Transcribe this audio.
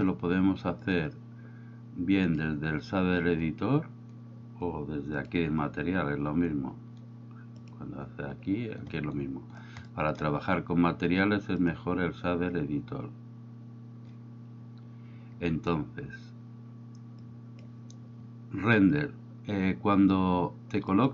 lo podemos hacer bien desde el Shader Editor o desde aquí en material, es lo mismo. Cuando hace aquí es lo mismo. Para trabajar con materiales es mejor el Shader Editor. Entonces, render. Cuando te colocas